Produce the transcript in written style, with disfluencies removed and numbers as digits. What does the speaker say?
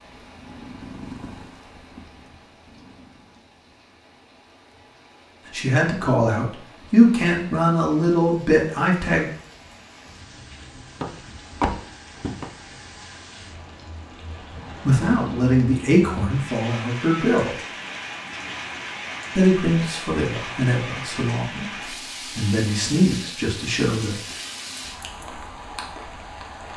She had to call out, "You can't run a little bit. I've tagged." Without letting the acorn fall out of her bill. Betty grins forever and ever so long, and Betty sneezed just to show that